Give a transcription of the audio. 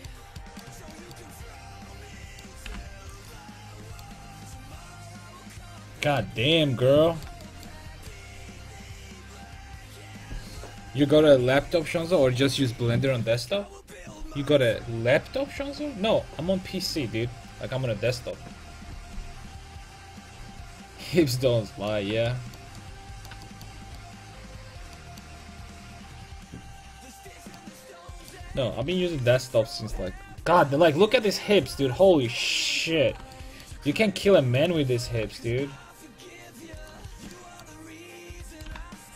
So you can throw me to the wall. Tomorrow will come. God damn, girl. You got a laptop, Shanzo, or just use Blender on desktop? You got a laptop, Shanzo? No, I'm on PC, dude. Like, I'm on a desktop. Hips don't lie, yeah. No, I've been using desktop since like... God, like, look at these hips, dude. Holy shit. You can't kill a man with these hips, dude.